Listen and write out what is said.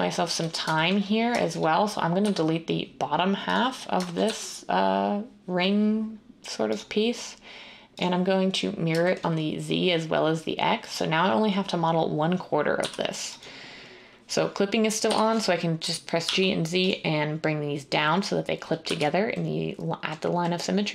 myself some time here as well. So I'm going to delete the bottom half of this ring sort of piece. And I'm going to mirror it on the Z as well as the X. So now I only have to model 1/4 of this. So clipping is still on, so I can just press G and Z and bring these down so that they clip together at the line of symmetry.